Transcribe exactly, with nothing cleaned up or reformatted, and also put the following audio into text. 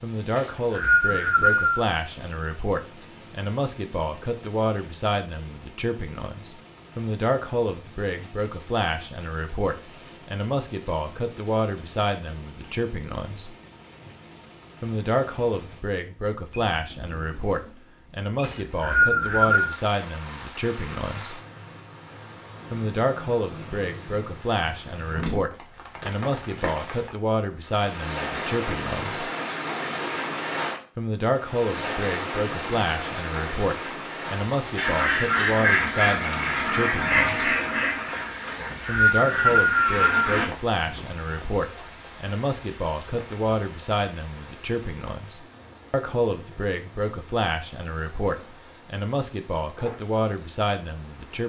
From the dark hull of the brig broke a flash and a report, and a musket ball cut the water beside them with a chirping noise. From the dark hull of the brig broke a flash and a report, and a musket ball cut the water beside them with a chirping noise. From the dark hull of the brig broke a flash and a report, and a musket ball cut the water beside them with a chirping noise. From the dark hull of the brig broke a flash and a report, and a musket ball cut the water beside them with a chirping noise. From the dark hull of the brig broke a flash and a report, and a musket ball cut the water beside them with a chirping noise. From the dark hull of the brig broke a flash and a report, and a musket ball cut the water beside them with a chirping noise. The dark hull of the brig broke a flash and a report, and a musket ball cut the water beside them with a chirping noise.